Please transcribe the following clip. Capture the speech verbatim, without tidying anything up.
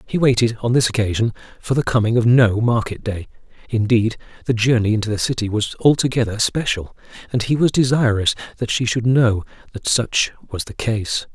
He waited, on this occasion, for the coming of no market day. Indeed, the journey into the city was altogether special, and he was desirous that she should know that such was the case.